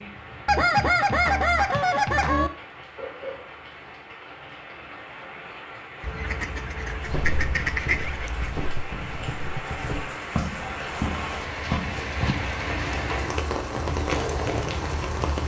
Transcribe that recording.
(no speech)